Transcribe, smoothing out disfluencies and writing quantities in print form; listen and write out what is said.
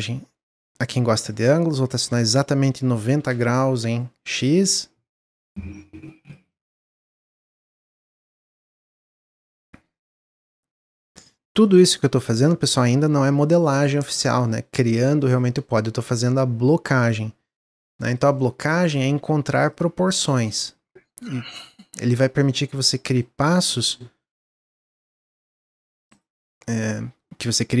A quem gosta de ângulos, vou rotacionar exatamente 90 graus em X. Tudo isso que eu estou fazendo, pessoal, ainda não é modelagem oficial, né? Criando realmente o pod. Eu estou fazendo a blocagem. Né? Então a blocagem é encontrar proporções. Ele vai permitir que você crie passos. Que você crie